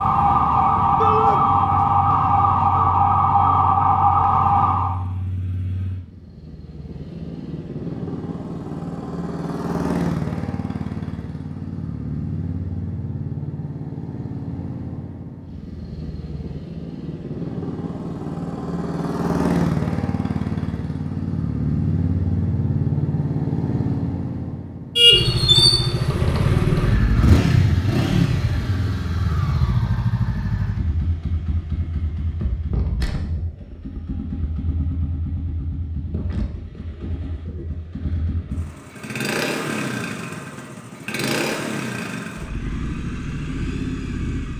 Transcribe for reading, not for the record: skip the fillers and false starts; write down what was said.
(no speech)